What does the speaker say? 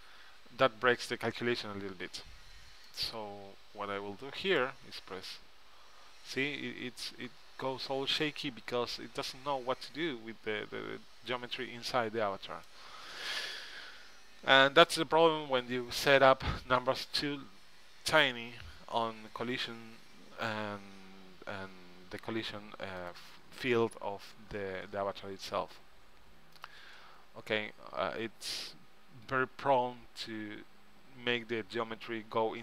that breaks the calculation a little bit. So what I will do here is press. See, it goes all shaky because it doesn't know what to do with the geometry inside the avatar. And that's the problem when you set up numbers too tiny on collision and the collision field of the avatar itself. Okay, it's very prone to make the geometry go